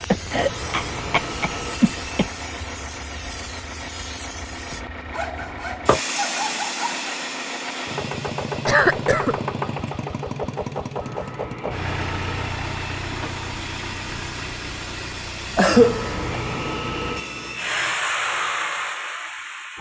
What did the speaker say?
(no speech)